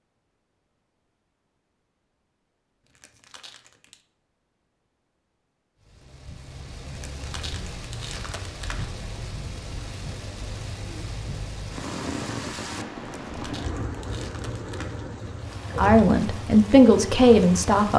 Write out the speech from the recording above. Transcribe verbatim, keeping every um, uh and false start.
Ireland, and Fingal's Cave in Staffa.